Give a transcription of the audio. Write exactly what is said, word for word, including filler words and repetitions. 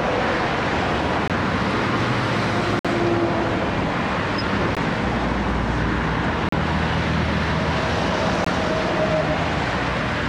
(no speech)